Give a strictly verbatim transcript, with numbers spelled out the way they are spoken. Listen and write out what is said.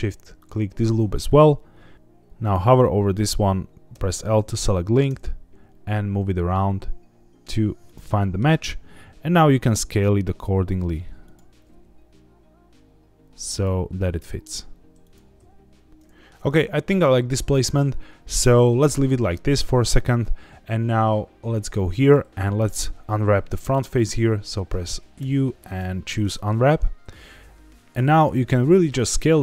shift click this loop as well. Now hover over this one, press L to select linked and move it around to find the match, and now you can scale it accordingly so that it fits. Okay, I think I like this placement, so let's leave it like this for a second. And now let's go here and let's unwrap the front face here. So press U and choose unwrap. And now you can really just scale